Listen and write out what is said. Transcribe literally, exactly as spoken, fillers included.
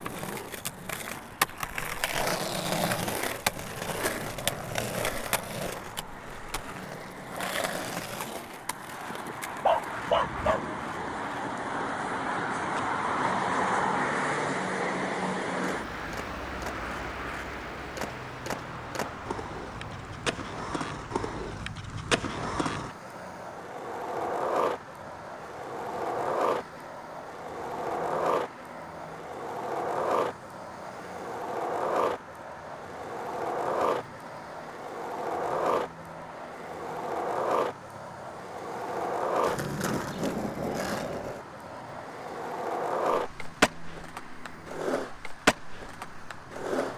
(no speech)